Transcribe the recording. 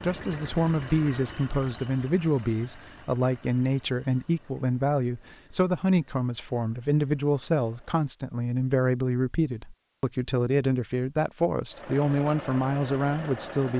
Just as the swarm of bees is composed of individual bees, alike in nature and equal in value, so the honeycomb is formed of individual cells, constantly and invariably repeated. If utility had interfered, that forest, the only one for miles around, would still be